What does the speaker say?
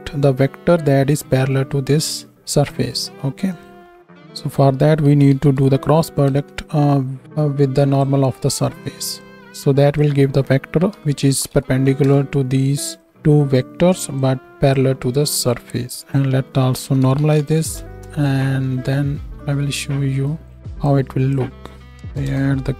the vector that is parallel to this surface. Okay, so for that we need to do the cross product with the normal of the surface. So that will give the vector which is perpendicular to these two vectors but parallel to the surface. And let's also normalize this, and then I will show you how it will look. We add the